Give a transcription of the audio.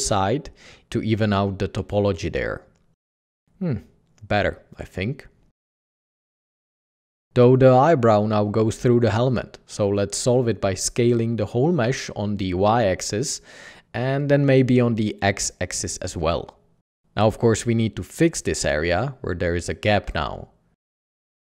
side to even out the topology there. Better, I think. Though the eyebrow now goes through the helmet, so let's solve it by scaling the whole mesh on the y-axis and then maybe on the x-axis as well. Now of course we need to fix this area where there is a gap now.